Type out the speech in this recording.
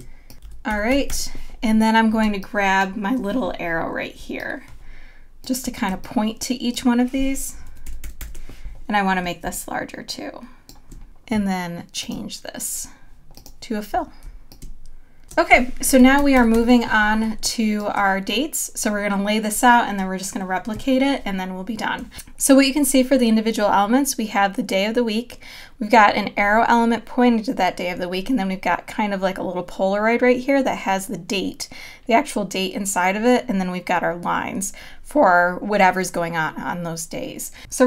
All right, and then I'm going to grab my little arrow right here just to kind of point to each one of these. And I want to make this larger too. And then change this to a fill. Okay, so now we are moving on to our dates. So we're gonna lay this out and then we're just gonna replicate it and then we'll be done. So what you can see for the individual elements, we have the day of the week. We've got an arrow element pointing to that day of the week, and then we've got kind of like a little Polaroid right here that has the date, the actual date inside of it, and then we've got our lines for whatever's going on those days. So